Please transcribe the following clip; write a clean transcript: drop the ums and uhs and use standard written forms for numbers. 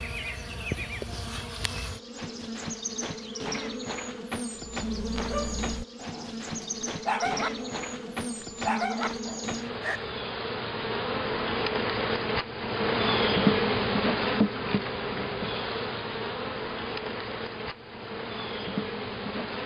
(no speech)